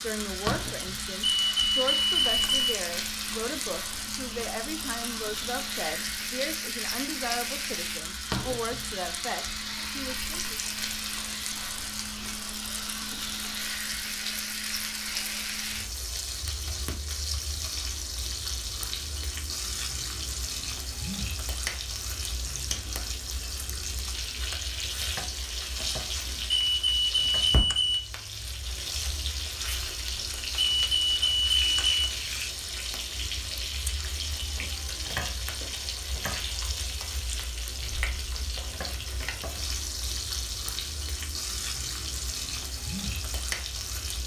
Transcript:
During a war, for instance, George Sylvester Verus wrote a book to prove that every time Roosevelt said, "Verus is an undesirable citizen," or words to that effect, he was thinking.